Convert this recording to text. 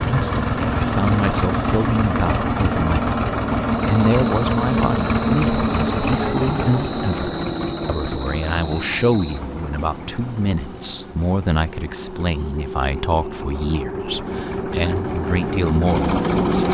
Instantly I found myself floating about over my body, and there was my body floating as peacefully as ever. Laboratory, I will show you in about 2 minutes more than I could explain if I talked for years, and a great deal more, of course.